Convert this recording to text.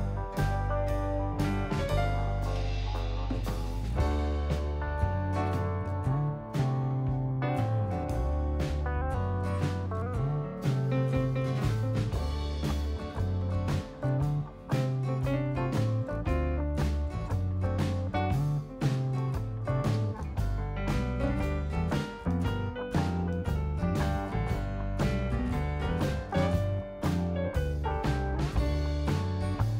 (no speech)